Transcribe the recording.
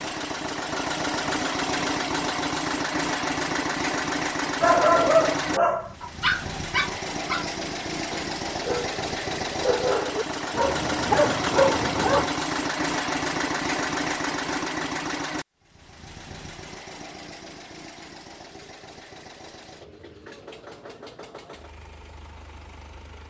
(no speech)